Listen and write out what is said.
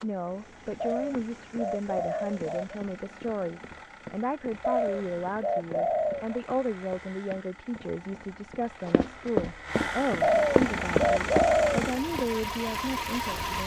No, but Joanna used to read them by the 100 and tell me the stories. And I've heard Father read aloud to you, and the older girls and the younger teachers used to discuss them at school. Oh, think about it, as I knew they would be as much interested in